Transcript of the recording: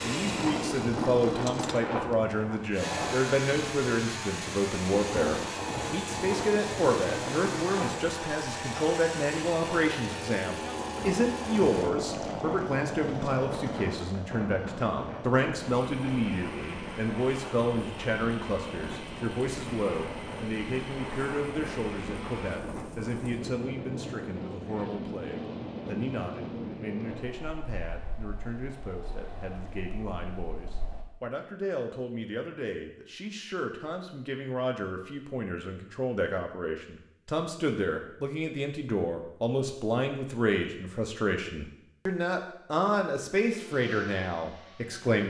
In these weeks that had followed Tom's fight with Roger in the gym, there had been no further incidents of open warfare. Meet Space Cadet Corvette, and Earthworm has just passed his control deck manual operations exam. Is it yours? Herbert glanced over the pile of suitcases and turned back to Tom. The ranks melted immediately, and the boys fell into chattering clusters, their voices low, and they occasionally peered over their shoulders at Corvette, as if he had suddenly been stricken with a horrible plague. Then he nodded, made a notation on the pad, and returned to his post at the head of the gaping line of boys. Why, Dr. Dale told me the other day that she's sure Tom's been giving Roger a few pointers on control deck operation. Tom stood there, looking at the empty door, almost blind with rage and frustration. You're not on a space freighter now, exclaimed